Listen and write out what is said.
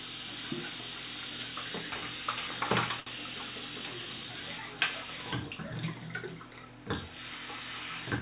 (no speech)